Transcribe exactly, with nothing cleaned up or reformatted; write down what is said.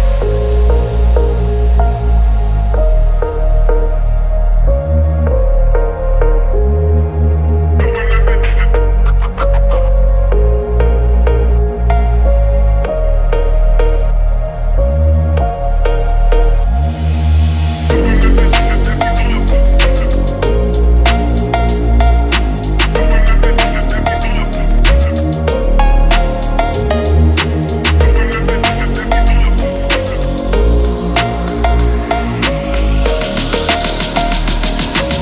(no speech)